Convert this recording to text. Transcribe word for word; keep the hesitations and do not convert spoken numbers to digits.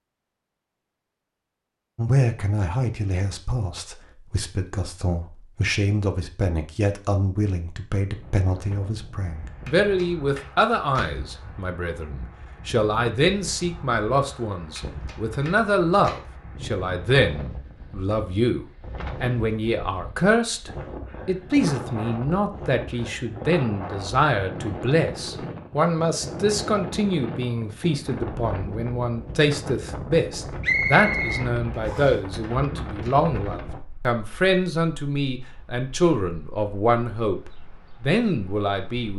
"Where can I hide till he has passed?" whispered Gaston, ashamed of his panic, yet unwilling to pay the penalty of his prank. "Verily, with other eyes, my brethren, shall I then seek my lost ones. With another love shall I then love you. And when ye are cursed, it pleaseth me not that ye should then desire to bless. One must discontinue being feasted upon when one tasteth best. That is known by those who want to be long loved. Come friends unto me, and children of one hope. Then will I be